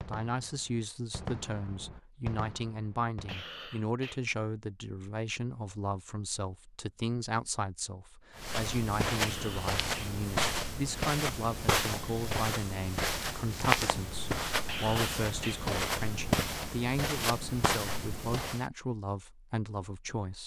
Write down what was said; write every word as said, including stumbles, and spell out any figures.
Dionysus uses the terms uniting and binding in order to show the derivation of love from self to things outside self, as uniting is derived from unity. This kind of love has been called by the name concupiscence, while the first is called friendship. The angel loves himself with both natural love and love of choice.